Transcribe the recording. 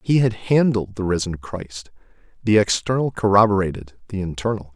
He had handled the risen Christ. The external corroborated the internal.